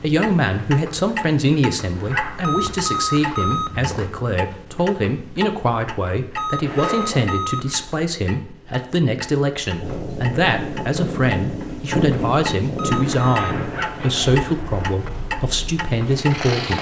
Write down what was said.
A young man who had some friends in the assembly and wished to succeed him as their clerk told him, in a quiet way, that it was intended to displace him at the next election, and that, as a friend, he should advise him to resign. A social problem of stupendous importance.